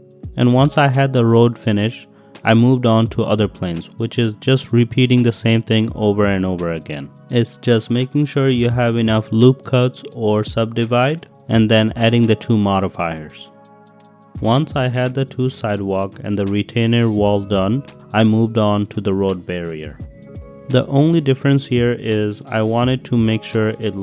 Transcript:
And once I had the road finished, I moved on to other planes, which is just repeating the same thing over and over again. It's just making sure you have enough loop cuts or subdivide, and then adding the 2 modifiers. Once I had the 2 sidewalk and the retainer wall done, I moved on to the road barrier. The only difference here is I wanted to make sure it